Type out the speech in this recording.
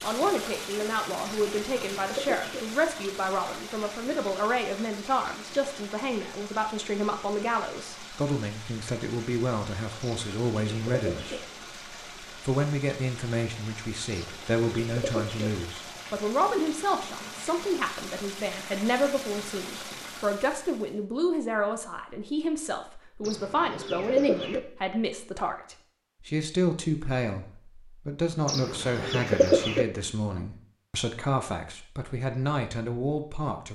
On one occasion, an outlaw who had been taken by the sheriff was rescued by Robin from a formidable array of men-at-arms, just as the hangman was about to string him up on the gallows. Godalming thinks that it will be well to have horses always in readiness, for when we get the information which we seek, there will be no time to lose. But when Robin himself shot, something happened that his band had never before seen. For a gust of wind blew his arrow aside, and he himself, who was the finest bowman in England, had missed the target. She is still too pale, but does not look so haggard as she did this morning. I said Carfax, but we had night and a walled park to